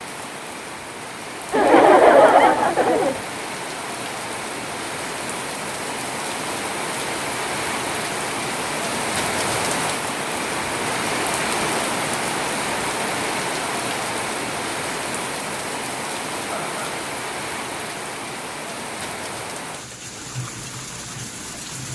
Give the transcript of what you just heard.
(no speech)